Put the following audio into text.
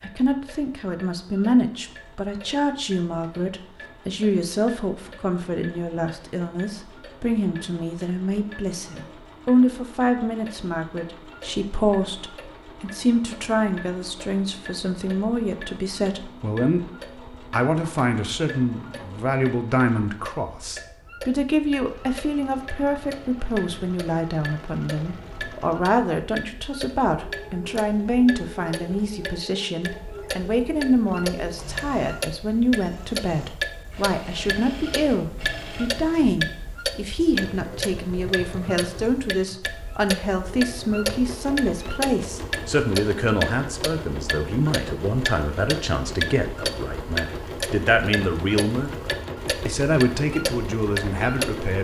I cannot think how it must be managed, but I charge you, Margaret, as you yourself hope for comfort in your last illness, bring him to me that I may bless him. Only for 5 minutes, Margaret." She paused, and seemed to try and gather strength for something more yet to be said. "Well then, I want to find a certain valuable diamond cross." "Do they give you a feeling of perfect repose when you lie down upon them? Or rather, don't you toss about and try in vain to find an easy position, and waken in the morning as tired as when you went to bed? Why, I should not be ill, be dying, if he had not taken me away from Hellstone to this unhealthy, smoky, sunless place." Certainly the Colonel had spoken as though he might at one time have had a chance to get that right man. Did that mean the real murder? "He said I would take it to a jeweler's and have it repaired